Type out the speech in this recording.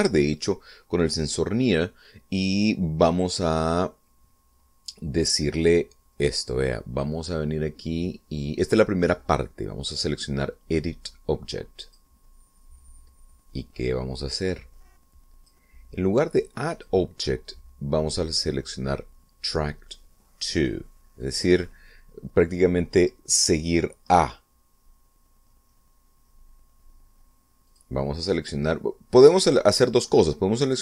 de hecho, con el sensor NIR y vamos a decirle esto, vea, vamos a venir aquí y esta es la primera parte, vamos a seleccionar Edit Object. ¿Y qué vamos a hacer? En lugar de Add Object, vamos a seleccionar Track To, es decir, prácticamente seguir a. Vamos a seleccionar, podemos hacer dos cosas, podemos